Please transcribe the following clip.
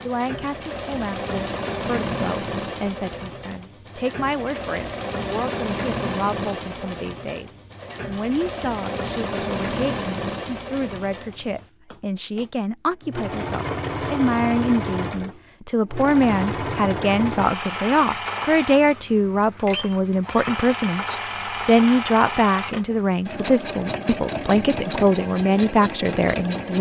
Lancaster's came accident, vertigo, and said to his friend, "Take my word for it, the world's going to hear from Rob Bolton some of these days." And when he saw that she was overtaken, he threw the red kerchief, and she again occupied herself, admiring and gazing, till the poor man had again got a good way off. For a day or two Rob Bolton was an important personage. Then he dropped back into the ranks with his school. Blankets and clothing were manufactured there in